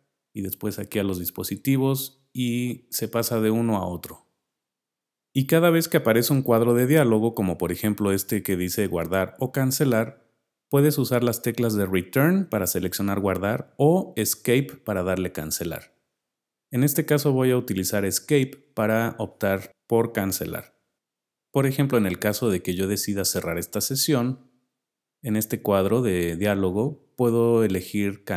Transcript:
y después aquí a los dispositivos y se pasa de uno a otro. Y cada vez que aparece un cuadro de diálogo, como por ejemplo este que dice guardar o cancelar, puedes usar las teclas de Return para seleccionar guardar o Escape para darle cancelar. En este caso voy a utilizar Escape para optar por cancelar. Por ejemplo, en el caso de que yo decida cerrar esta sesión, en este cuadro de diálogo puedo elegir